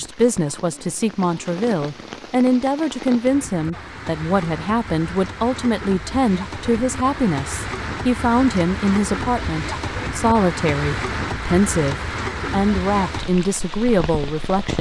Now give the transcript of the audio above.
business was to seek Montraville and endeavor to convince him that what had happened would ultimately tend to his happiness. He found him in his apartment, solitary, pensive, and wrapped in disagreeable reflection.